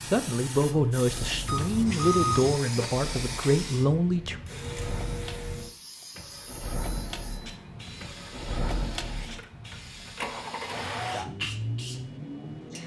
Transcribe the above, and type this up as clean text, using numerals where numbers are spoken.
Suddenly, Bobo noticed a strange little door in the bark of a great lonely tree.